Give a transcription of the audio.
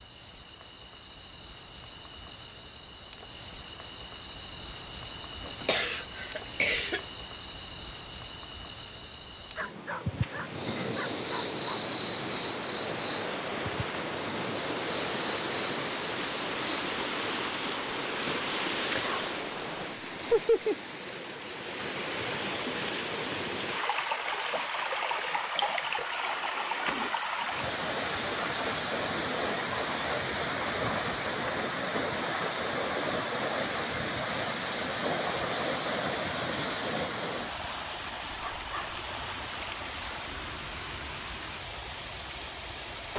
(no speech)